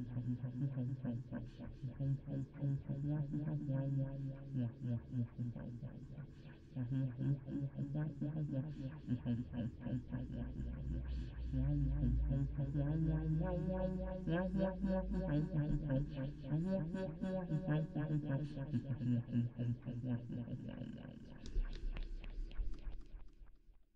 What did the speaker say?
(no speech)